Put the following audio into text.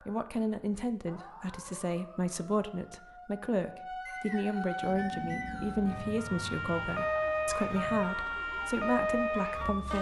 In what can an attendant, that is to say, my subordinate, my clerk, give me umbrage or injure me, even if he is Monsieur Colbert? It's quite me hard. So marked in black upon the floor.